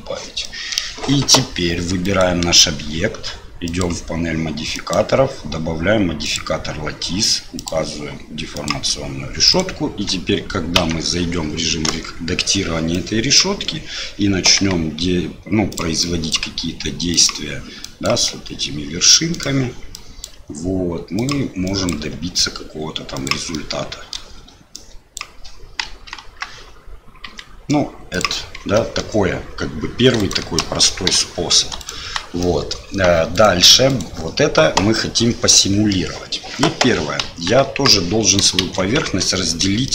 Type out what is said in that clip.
добавить. И теперь выбираем наш объект, идем в панель модификаторов, добавляем модификатор Lattice, указываем деформационную решетку. И теперь, когда мы зайдем в режим редактирования этой решетки и начнем производить какие-то действия, да, с вот этими вершинками, вот, мы можем добиться какого-то там результата. Ну, это, да, такое, как бы первый такой простой способ. Вот. Дальше вот это мы хотим посимулировать. И первое, я тоже должен свою поверхность разделить